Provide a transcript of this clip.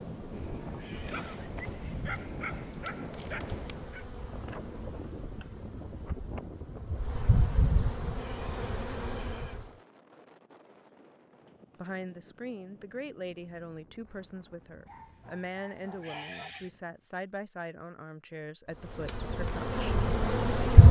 Behind the screen, the Great Lady had only 2 persons with her, a man and a woman, who sat side by side on armchairs at the foot of her couch.